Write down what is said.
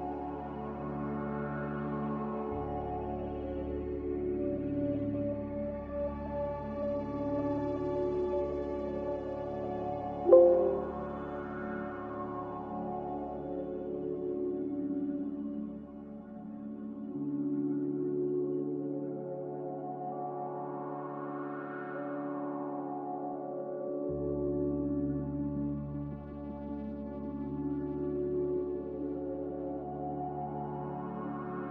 (no speech)